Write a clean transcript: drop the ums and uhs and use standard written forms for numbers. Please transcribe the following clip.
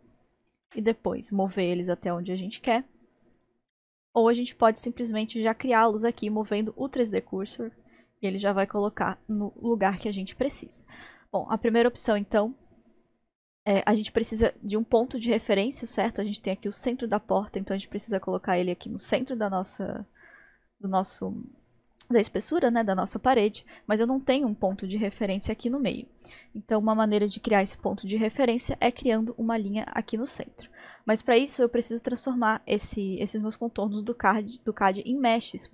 e depois mover eles até onde a gente quer. Ou a gente pode simplesmente já criá-los aqui movendo o 3D Cursor e ele já vai colocar no lugar que a gente precisa. Bom, a primeira opção então, a gente precisa de um ponto de referência, certo? A gente tem aqui o centro da porta, então a gente precisa colocar ele aqui no centro da espessura, né, da nossa parede, mas eu não tenho um ponto de referência aqui no meio. Então uma maneira de criar esse ponto de referência é criando uma linha aqui no centro. Mas para isso eu preciso transformar esses meus contornos do CAD em meshes,